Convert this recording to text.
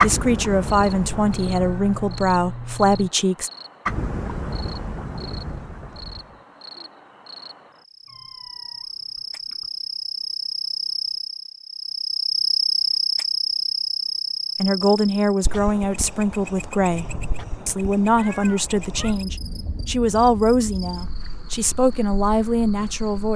This creature of 5 and 20 had a wrinkled brow, flabby cheeks, and her golden hair was growing out sprinkled with gray. Leslie would not have understood the change. She was all rosy now. She spoke in a lively and natural voice.